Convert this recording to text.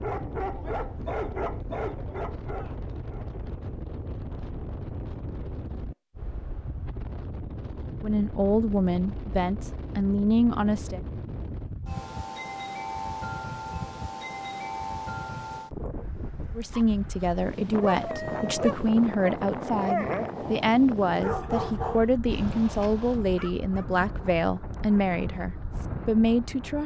When an old woman, bent and leaning on a stick, were singing together a duet, which the queen heard outside. The end was that he courted the inconsolable lady in the black veil and married her, but made to trust